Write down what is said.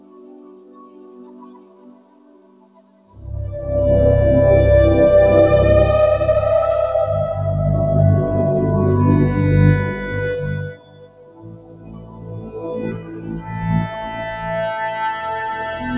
(no speech)